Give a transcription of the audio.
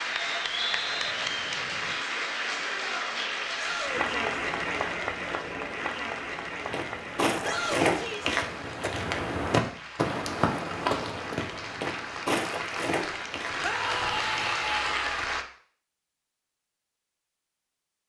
(no speech)